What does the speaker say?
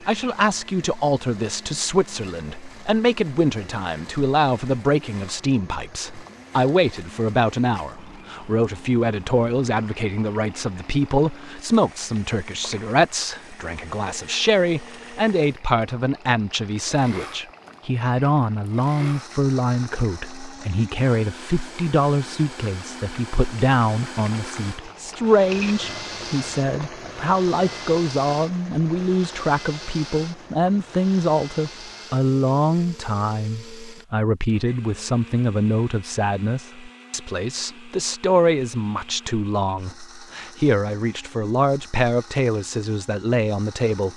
I shall ask you to alter this to Switzerland, and make it wintertime to allow for the breaking of steam pipes. I waited for about an hour, wrote a few editorials advocating the rights of the people, smoked some Turkish cigarettes, drank a glass of sherry, and ate part of an anchovy sandwich. He had on a long fur-lined coat, and he carried a $50 suitcase that he put down on the seat. "Strange," he said, "how life goes on, and we lose track of people, and things alter." "A long time," I repeated with something of a note of sadness. "This place, the story is much too long." Here I reached for a large pair of tailor's scissors that lay on the table.